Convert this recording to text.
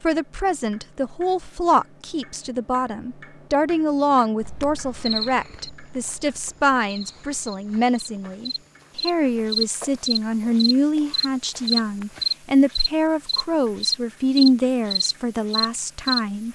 For the present, the whole flock keeps to the bottom, darting along with dorsal fin erect, the stiff spines bristling menacingly. Harrier was sitting on her newly hatched young, and the pair of crows were feeding theirs for the last time.